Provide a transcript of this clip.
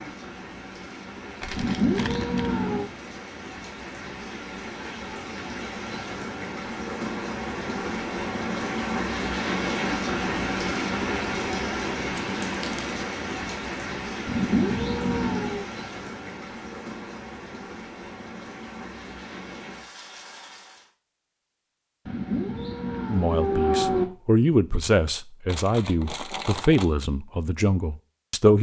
Wild beast, or you would possess, as I do, the fatalism of the jungle.